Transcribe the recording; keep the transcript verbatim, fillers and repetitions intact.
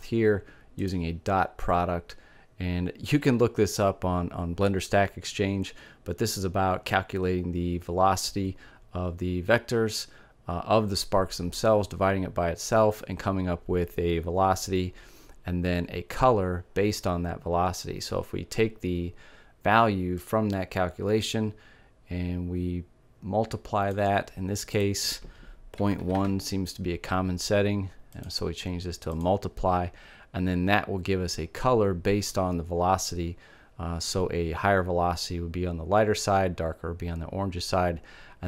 here using a dot product. And you can look this up on, on Blender Stack Exchange, but this is about calculating the velocity of the vectors uh, of the sparks themselves, dividing it by itself, and coming up with a velocity and then a color based on that velocity. So if we take the value from that calculation and we multiply that, in this case zero point one seems to be a common setting, and so we change this to a multiply, and then that will give us a color based on the velocity. Uh, so a higher velocity would be on the lighter side, darker would be on the orange side,